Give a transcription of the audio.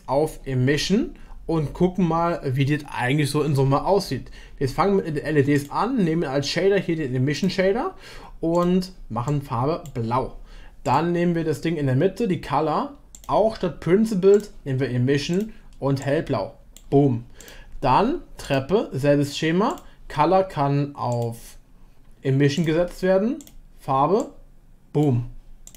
auf Emission und gucken mal, wie das eigentlich so in Summe aussieht. Wir fangen mit den LEDs an, nehmen als Shader hier den Emission Shader und machen Farbe blau. Dann nehmen wir das Ding in der Mitte, die Color, auch statt Principled nehmen wir Emission und hellblau. Boom. Dann Treppe, selbes Schema. Color kann auf Emission gesetzt werden. Farbe, boom.